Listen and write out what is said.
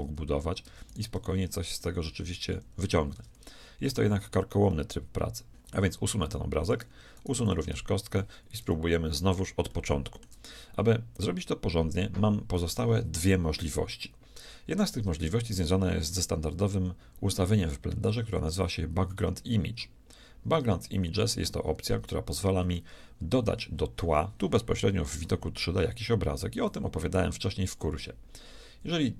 mógł budować i spokojnie coś z tego rzeczywiście wyciągnę. Jest to jednak karkołomny tryb pracy. A więc usunę ten obrazek, usunę również kostkę i spróbujemy znowuż od początku. Aby zrobić to porządnie, mam pozostałe dwie możliwości. Jedna z tych możliwości związana jest ze standardowym ustawieniem w Blenderze, która nazywa się Background Image. Background Images jest to opcja, która pozwala mi dodać do tła, tu bezpośrednio w widoku 3D, jakiś obrazek i o tym opowiadałem wcześniej w kursie. Jeżeli